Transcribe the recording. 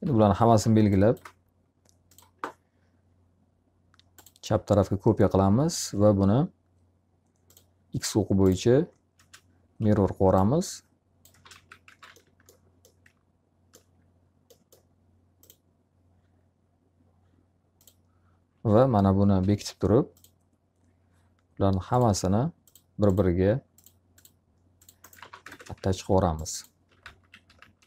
Endi bularni hammasini belgilab chap tarafga kopiya qilamiz va buni x o'qi bo'yicha mirror qilib yuboramiz. Va mana buni bekitib turib, ularning hammasini bir-biriga attach qilib yuboramiz.